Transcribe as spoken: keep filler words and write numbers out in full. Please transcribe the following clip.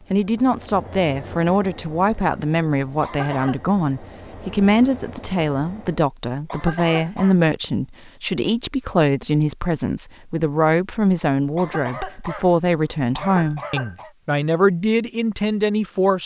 And he did not stop there, for in order to wipe out the memory of what they had undergone, he commanded that the tailor, the doctor, the purveyor, and the merchant should each be clothed in his presence with a robe from his own wardrobe before they returned home. I never did intend any force